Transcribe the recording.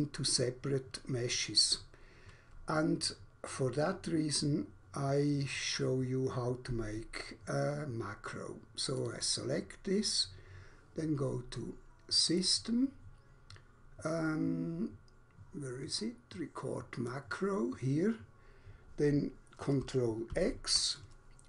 into separate meshes. And for that reason I show you how to make a macro. So I select this, then go to System, where is it? Record macro here, then Ctrl X,